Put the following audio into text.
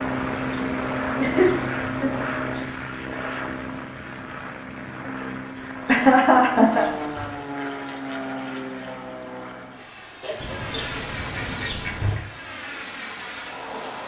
(no speech)